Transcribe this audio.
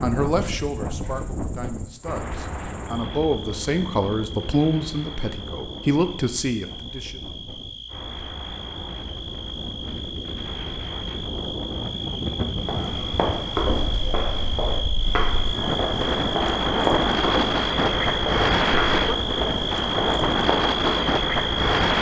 On her left shoulder sparkled the diamond studs, on a bow of the same color as the plumes in the petticoat. He looked to see if the dishes...